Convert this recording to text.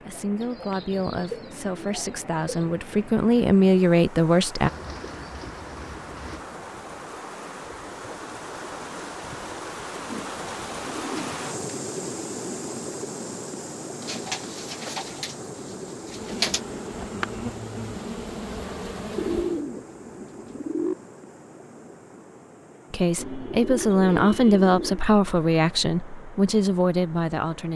A single globule of sulfur 6000 would frequently ameliorate the worst case. APUS alone often develops a powerful reaction, which is avoided by the alternate.